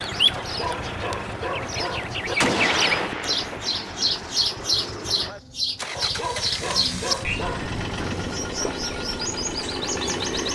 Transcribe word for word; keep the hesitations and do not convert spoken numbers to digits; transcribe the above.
(no speech)